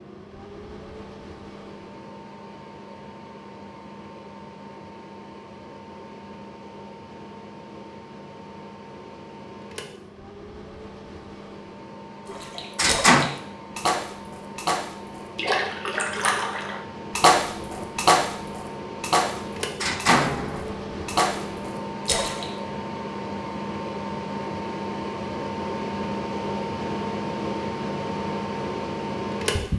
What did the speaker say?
(no speech)